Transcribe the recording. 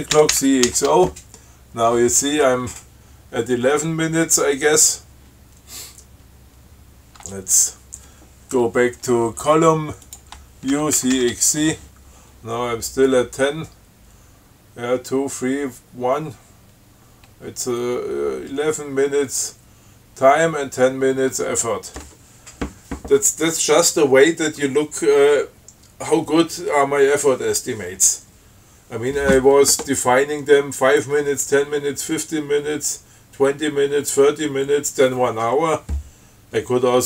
clock CXO. Now you see I'm at 11 minutes, I guess. Let's go back to column view CXC. Now I'm still at 10. Yeah, 2, 3, 1. It's 11 minutes time and 10 minutes effort. That's just a way that you look how good are my effort estimates. I mean, I was defining them 5 minutes, 10 minutes, 15 minutes, 20 minutes, 30 minutes, then 1 hour. I could also